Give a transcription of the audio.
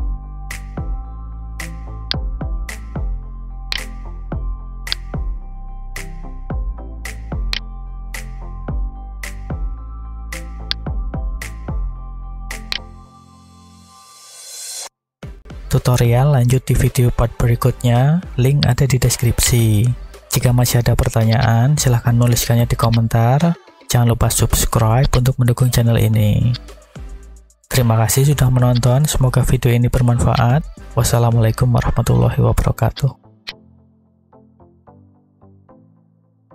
Tutorial lanjut di video part berikutnya, link ada di deskripsi. Jika masih ada pertanyaan, silahkan nuliskannya di komentar. Jangan lupa subscribe untuk mendukung channel ini. Terima kasih sudah menonton, semoga video ini bermanfaat. Wassalamualaikum warahmatullahi wabarakatuh.